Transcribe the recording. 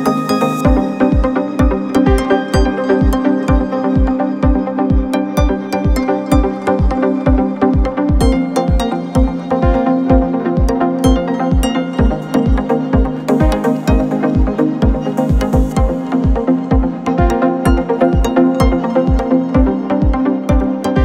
(no speech)